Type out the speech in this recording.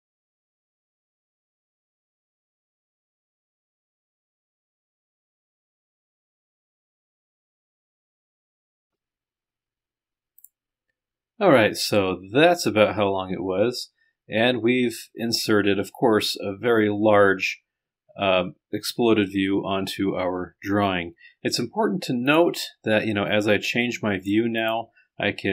Alright, so that's about how long it was, and we've inserted, of course, a very large exploded view onto our drawing. It's important to note that, as I change my view now, I can